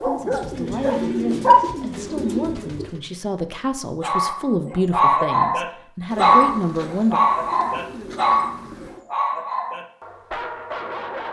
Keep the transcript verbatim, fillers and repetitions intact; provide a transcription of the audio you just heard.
The princess was delighted to hear this, and still more pleased when she saw the castle, which was full of beautiful things, and had a great number of windows.